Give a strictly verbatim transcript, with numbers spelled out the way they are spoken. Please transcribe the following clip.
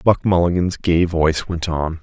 Buck Mulligan's gay voice went on.